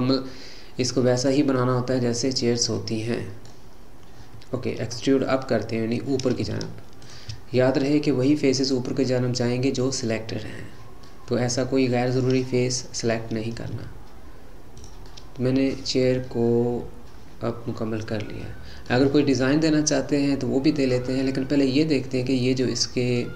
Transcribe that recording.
इसको वैसा ही बनाना होता है जैसे चेयर्स होती हैं। ओके, एक्सट्रूड अप करते हैं यानी ऊपर की जानब। याद रहे कि वही फेसेस ऊपर की जानब जाएंगे जो सिलेक्टेड हैं, तो ऐसा कोई गैर ज़रूरी फेस सेलेक्ट नहीं करना। तो मैंने चेयर को अब मुकम्मल कर लिया। अगर कोई डिज़ाइन देना चाहते हैं तो वो भी दे लेते हैं, लेकिन पहले ये देखते हैं कि ये जो इसके